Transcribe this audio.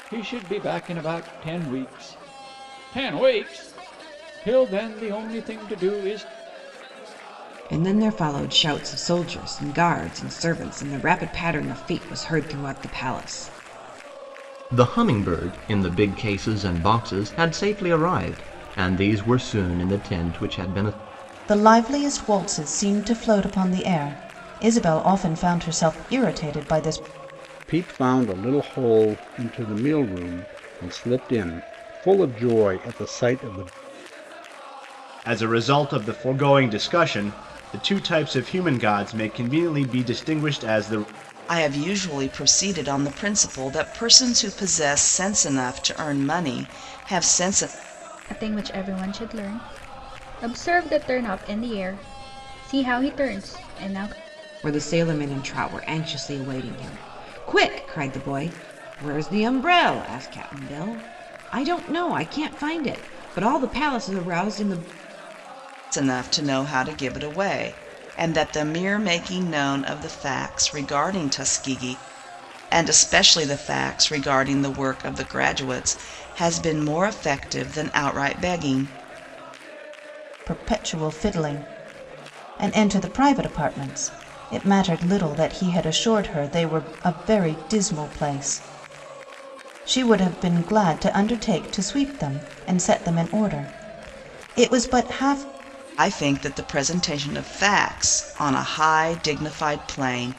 He should be back in about 10 weeks. 10 weeks? Till then, the only thing to do is... And then there followed shouts of soldiers and guards and servants, and the rapid pattering of feet was heard throughout the palace. The Hummingbird, in the big cases and boxes, had safely arrived, and these were soon in the tent which had been... The liveliest waltzes seemed to float upon the air. Isabel often found herself irritated by this. Pete found a little hole into the meal room and slipped in, full of joy at the sight of the... As a result of the foregoing discussion, the two types of human gods may conveniently be distinguished as the... I have usually proceeded on the principle that persons who possess sense enough to earn money have sense of... A thing which everyone should learn. Observe the turn up in the air. See how he turns, and now... Where the sailorman and Trot were anxiously awaiting him. "Quick!" cried the boy. "Where's the umbrella?" asked Captain Bill. "I don't know. I can't find it. But all the palace is aroused in the... enough to know how to give it away, and that the mere making known of the facts regarding Tuskegee, and especially the facts regarding the work of the graduates, has been more effective than outright begging." Perpetual fiddling. And enter the private apartments. It mattered little that he had assured her they were a very dismal place. She would have been glad to undertake to sweep them and set them in order. It was but half... I think that the presentation of facts on a high, dignified plane